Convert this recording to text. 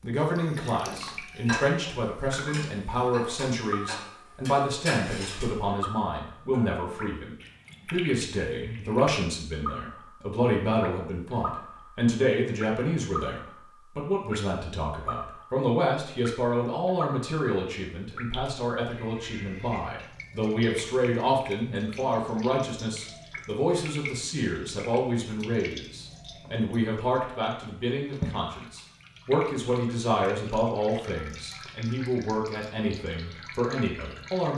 The governing class, entrenched by the precedent and power of centuries, and by the stamp that is put upon his mind, will never free him. Previous day, the Russians had been there. A bloody battle had been fought, and today the Japanese were there. But what was that to talk about? From the West, he has borrowed all our material achievement and passed our ethical achievement by. Though we have strayed often and far from righteousness, the voices of the seers have always been raised, and we have harked back to the bidding of conscience. Work is what he desires above all things, and he will work at anything for anybody.